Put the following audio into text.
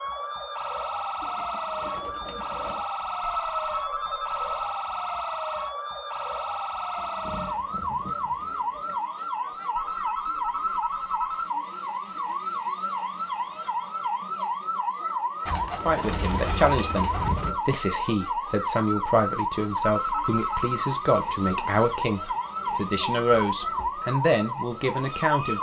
Fight with him, but challenge them. This is he, said Samuel privately to himself, whom it pleases God to make our king. Sedition arose, and then we'll give an account of